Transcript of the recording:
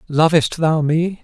Lovest thou me?